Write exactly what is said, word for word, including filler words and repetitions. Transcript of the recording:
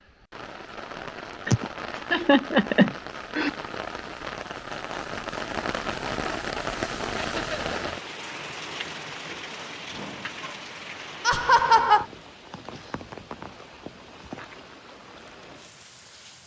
(no speech)